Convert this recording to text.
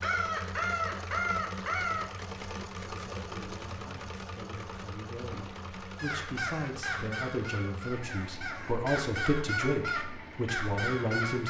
which besides their other general virtues were also fit to drink, which water runs into